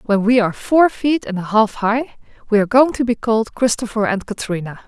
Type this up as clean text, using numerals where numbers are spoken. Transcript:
When we are 4.5 feet high, we are going to be called Christopher and Katrina.